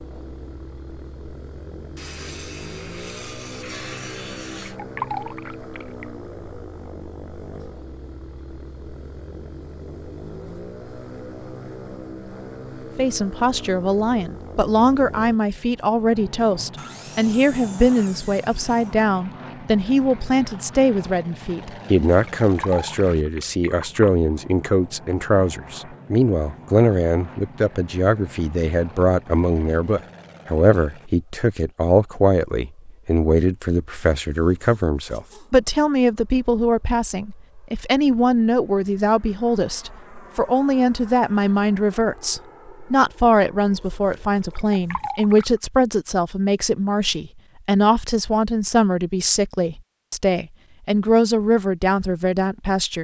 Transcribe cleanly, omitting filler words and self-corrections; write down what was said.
Face and posture of a lion, but longer I my feet already toast, and here have been in this way upside down, then he will planted stay with reddened feet. He had not come to Australia to see Australians in coats and trousers. Meanwhile, Glenarvan looked up a geography they had brought among their book. However, he took it all quietly and waited for the professor to recover himself. But tell me of the people who are passing, if any one noteworthy thou beholdest, for only unto that my mind reverts. Not far it runs before it finds a plain, in which it spreads itself and makes it marshy, and oft is wont in summer to be sickly, stay, and grows a river down through verdant pastures.